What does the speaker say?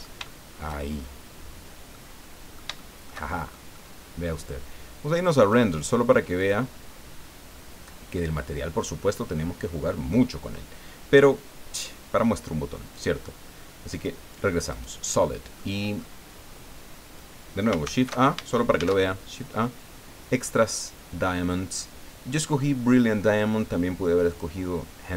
Ahí. Ajá. Vea usted. Vamos a irnos a render, solo para que vea que del material, por supuesto, tenemos que jugar mucho con él. Pero para muestra un botón, ¿cierto? Así que regresamos. Solid. Y de nuevo, Shift A, solo para que lo vea. Shift A. Extras, Diamonds. Yo escogí Brilliant Diamond, también pude haber escogido